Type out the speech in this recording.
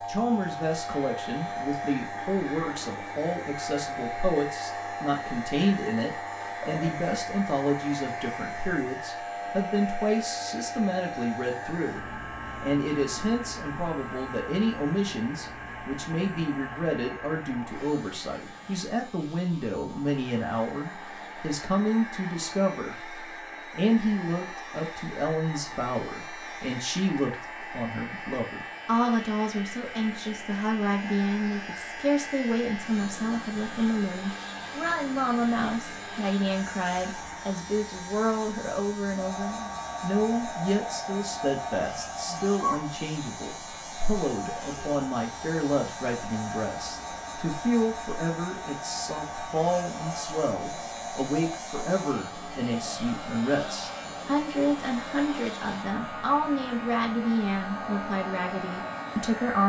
Chalmers' vast collection, with the whole works of all accessible poets not contained in it, and the best anthologies of different periods, have been twice systematically read through; and it is hence improbable that any omissions which may be regretted are due to oversight. He's at the window many an hour, his coming to discover, and he looked up to Ellen's bower, and she looked on her lover. All the dolls were so anxious to hug Raggedy Ann they could scarcely wait until Marcella had let them alone. "Run, Mamma Mouse!" Raggedy Ann cried, as Boots whirled her over and over. No, yet still steadfast, still unchangeable, pillowed upon my fair love's ripening breast, to feel forever its soft fall and swell, awake forever in a sweet unrest. "Hundreds and hundreds of them, all named Raggedy Ann," replied Raggedy, and took her arm